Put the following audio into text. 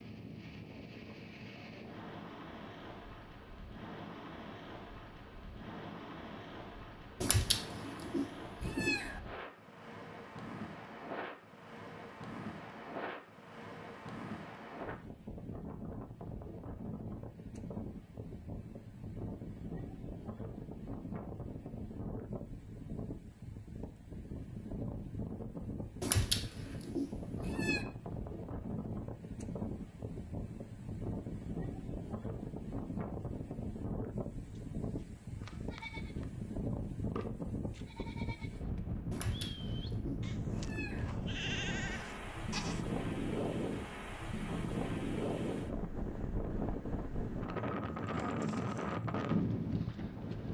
(no speech)